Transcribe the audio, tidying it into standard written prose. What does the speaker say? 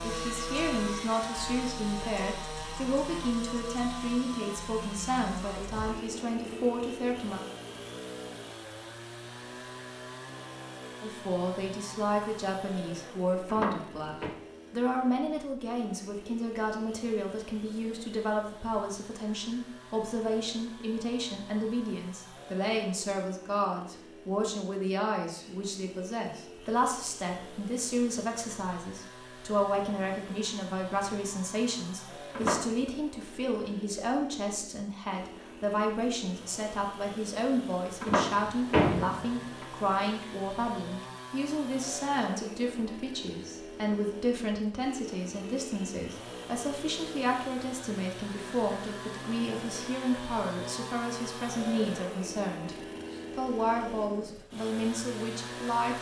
If his hearing is not seriously impaired, he will begin to attempt to imitate spoken sounds by the time he is 24 to 30 months. Therefore, they dislike the Japanese who are fond of black. There are many little games with kindergarten material that can be used to develop the powers of attention, observation, imitation, and obedience. Playing serve as guards, watching with the eyes which they possess. The last step in this series of exercises, to awaken a recognition of vibratory sensations, is to lead him to feel in his own chest and head the vibrations set up by his own voice in shouting, laughing, crying, or babbling, using these sounds at different pitches and with different intensities and distances. A sufficiently accurate estimate can be formed of the degree of his hearing power so far as his present needs are concerned. While wire balls, by means of which light